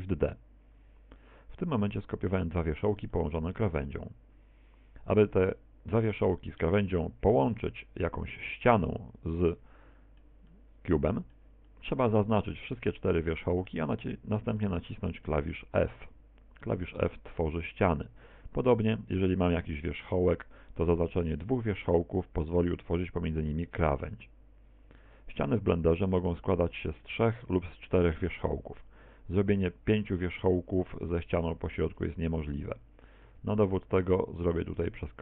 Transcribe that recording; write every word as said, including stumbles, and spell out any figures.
D. W tym momencie skopiowałem dwa wierzchołki połączone krawędzią. Aby te dwa wierzchołki z krawędzią połączyć jakąś ścianą z cubem, trzeba zaznaczyć wszystkie cztery wierzchołki, a naci następnie nacisnąć klawisz F. Klawisz F tworzy ściany. Podobnie, jeżeli mam jakiś wierzchołek, to zaznaczenie dwóch wierzchołków pozwoli utworzyć pomiędzy nimi krawędź. Ściany w Blenderze mogą składać się z trzech lub z czterech wierzchołków. Zrobienie pięciu wierzchołków ze ścianą pośrodku jest niemożliwe. Na dowód tego zrobię tutaj przez